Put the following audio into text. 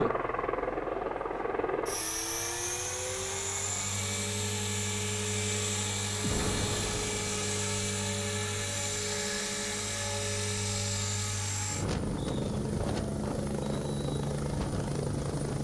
(no speech)